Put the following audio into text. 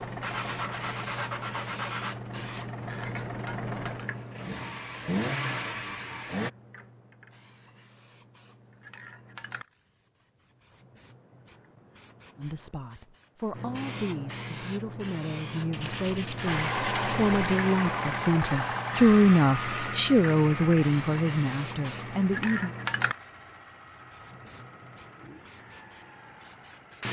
On the spot, for all these, the beautiful meadows near the Soda Springs form a delightful center. True enough, Shiro was waiting for his master, and the evening